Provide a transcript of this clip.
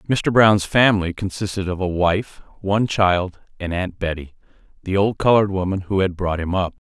Mr. Brown's family consisted of a wife, one child, and Aunt Betty, the old colored woman who had brought him up.